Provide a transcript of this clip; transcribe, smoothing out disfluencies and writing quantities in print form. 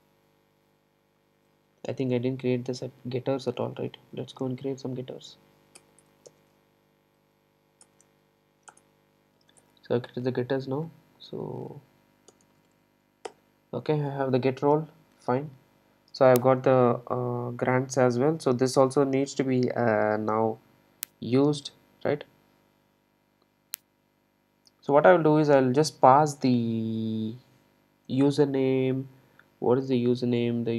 I think I didn't create the getters at all, right? Let's go and create some getters. So I created the getters now. So okay, I have the get role, fine. So I've got the grants as well. So this also needs to be now used, right? So what I will do is I'll just pass the username. What is the username? The